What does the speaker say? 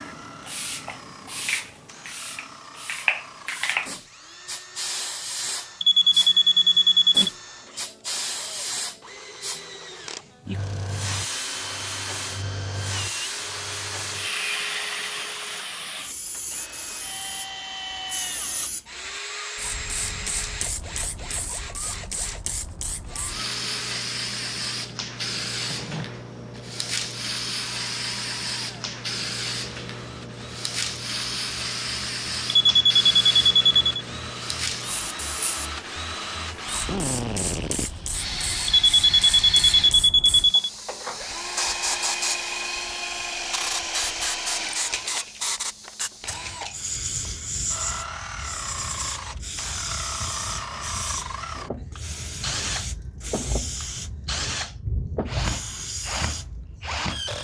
(no speech)